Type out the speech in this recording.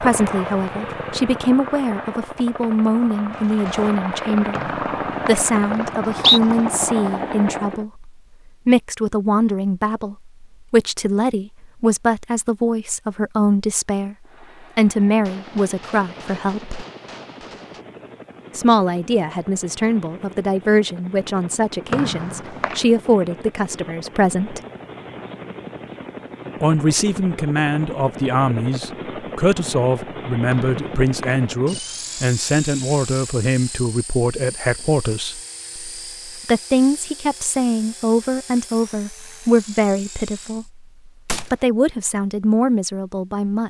Presently, however, she became aware of a feeble moaning in the adjoining chamber, the sound of a human sea in trouble, mixed with a wandering babble, which to Letty was but as the voice of her own despair, and to Mary was a cry for help. Small idea had Mrs. Turnbull of the diversion which, on such occasions, she afforded the customers present. On receiving command of the armies, Kutuzov remembered Prince Andrew and sent an order for him to report at headquarters. The things he kept saying over and over were very pitiful, but they would have sounded more miserable by much